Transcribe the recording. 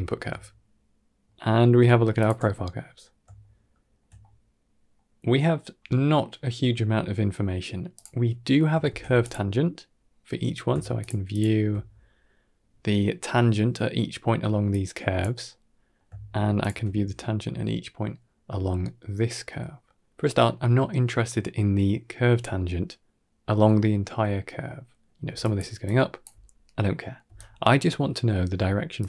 input curve. And we have a look at our profile curves. We have not a huge amount of information. We do have a curve tangent for each one, so I can view the tangent at each point along these curves, and I can view the tangent at each point along this curve. For a start, I'm not interested in the curve tangent along the entire curve. You know, some of this is going up, I don't care. I just want to know the direction